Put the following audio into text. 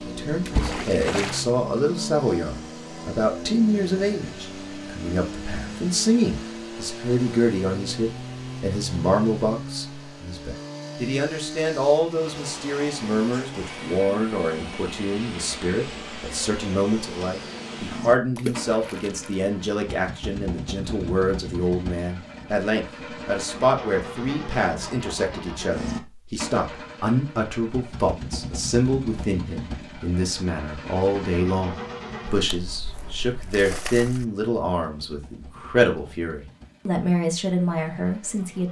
He turned his head and saw a little Savoyard, about 10 years of age, coming up the path and singing, his hurdy-gurdy on his hip and his marble box on his back. Did he understand all those mysterious murmurs which warn or importune the spirit at certain moments of life? He hardened himself against the angelic action and the gentle words of the old man. At length, at a spot where 3 paths intersected each other, he stopped. Unutterable thoughts assembled within him in this manner all day long. Bushes shook their thin little arms with incredible fury. That Marius should admire her, since he